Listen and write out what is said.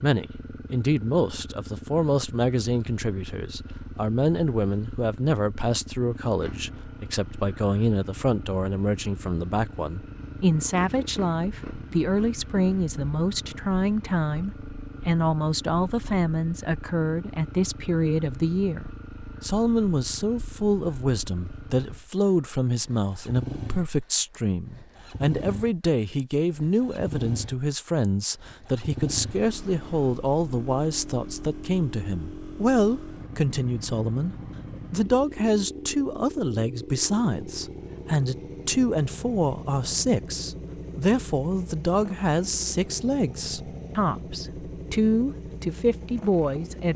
Many, indeed most, of the foremost magazine contributors are men and women who have never passed through a college, except by going in at the front door and emerging from the back one. In Savage Life, the early spring is the most trying time, and almost all the famines occurred at this period of the year. Solomon was so full of wisdom that it flowed from his mouth in a perfect stream, and every day he gave new evidence to his friends that he could scarcely hold all the wise thoughts that came to him. "Well," continued Solomon, "the dog has 2 other legs besides, and 2 and 4 are 6. Therefore, the dog has 6 legs. Tops, 2 to 50 boys at